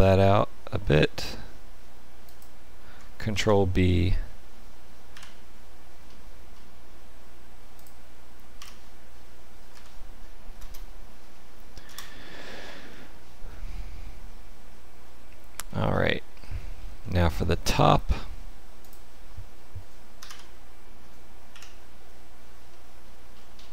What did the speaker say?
that out a bit. Control B. Alright, now for the top.